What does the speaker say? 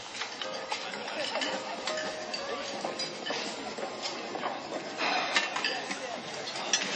(no speech)